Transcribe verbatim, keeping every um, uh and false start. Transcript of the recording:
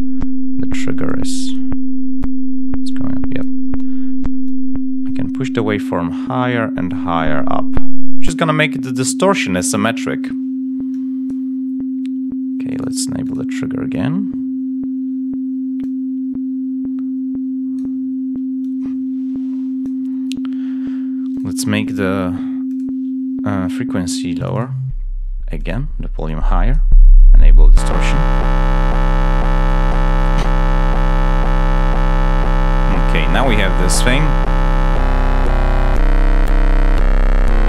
the trigger is, it's going up, yep. I can push the waveform higher and higher up, which is gonna make the distortion asymmetric. Okay, let's enable the trigger again. Let's make the uh, frequency lower again, the volume higher, enable distortion. Okay, now we have this thing.